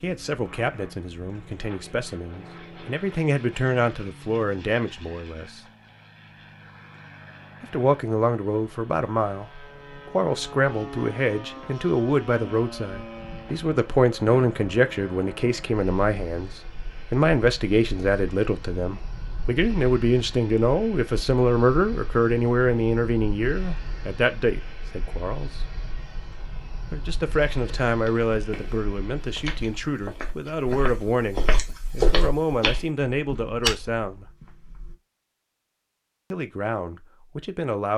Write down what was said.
He had several cabinets in his room containing specimens, and everything had been turned onto the floor and damaged more or less. After walking along the road for about a mile, Quarles scrambled through a hedge into a wood by the roadside. These were the points known and conjectured when the case came into my hands, and my investigations added little to them. Again, it would be interesting to know if a similar murder occurred anywhere in the intervening year at that date, said Quarles. For just a fraction of time I realized that the burglar meant to shoot the intruder without a word of warning, and for a moment I seemed unable to utter a sound. The hilly ground, which had been allowed